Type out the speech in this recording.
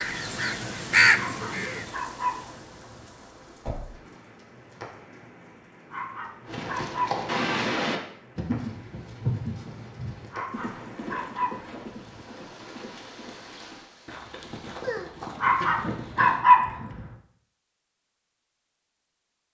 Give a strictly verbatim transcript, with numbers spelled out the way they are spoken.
(no speech)